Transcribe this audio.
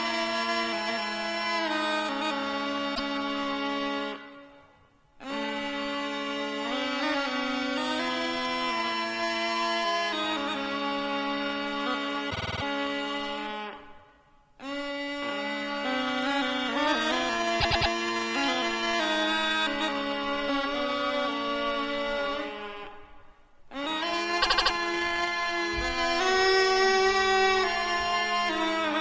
(no speech)